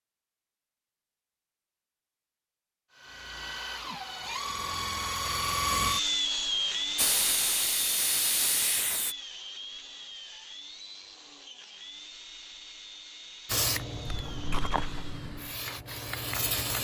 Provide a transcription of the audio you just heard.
(no speech)